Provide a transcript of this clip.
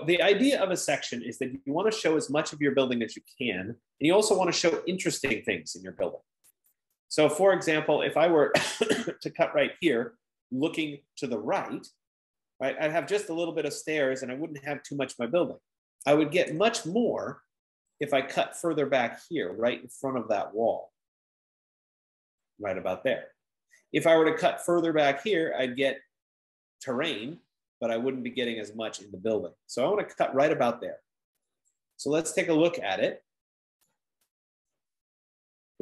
The idea of a section is that you want to show as much of your building as you can, and you also want to show interesting things in your building. So for example, if I were to cut right here, looking to the right, I'd have just a little bit of stairs and I wouldn't have too much of my building. I would get much more if I cut further back here, right in front of that wall, right about there. If I were to cut further back here, I'd get terrain, but I wouldn't be getting as much in the building. So I want to cut right about there. So let's take a look at it.